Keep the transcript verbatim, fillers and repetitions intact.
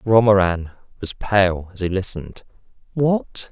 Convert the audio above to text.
Romoran was pale as he listened. "What?"